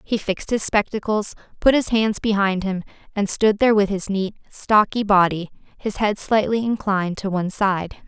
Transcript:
He fixed his spectacles, put his hands behind him, and stood there with his neat, stocky body, his head slightly inclined to one side.